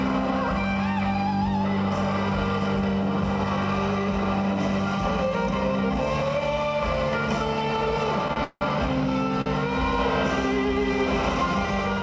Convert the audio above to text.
(no speech)